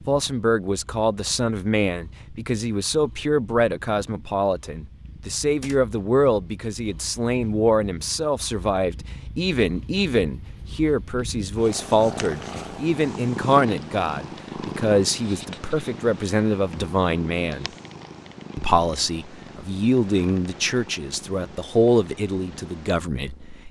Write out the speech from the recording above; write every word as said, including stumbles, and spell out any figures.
Felsenburgh was called the Son of Man because he was so purebred a cosmopolitan, the savior of the world because he had slain war and himself survived, even, even, here Percy's voice faltered, even incarnate God, because he was the perfect representative of divine man. The policy of yielding the churches throughout the whole of Italy to the government,